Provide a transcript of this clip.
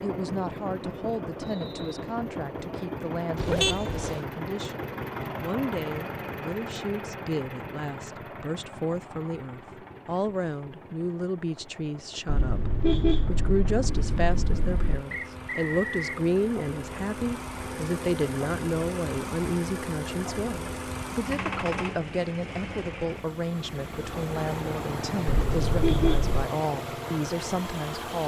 It was not hard to hold the tenant to his contract to keep the land in about the same condition. One day, little shoots did at last burst forth from the earth. All round, new little beech trees shot up, which grew just as fast as their parents, and looked as green and as happy as if they did not know what an uneasy conscience was. The difficulty of getting an equitable arrangement between landlord and tenant is recognized by all. These are sometimes called